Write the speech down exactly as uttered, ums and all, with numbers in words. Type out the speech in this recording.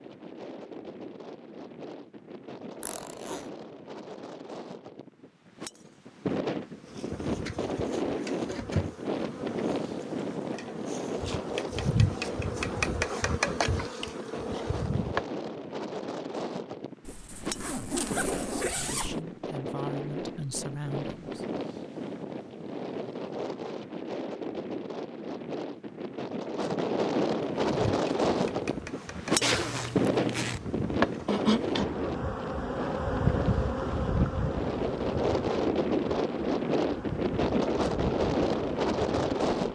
Environment and surroundings.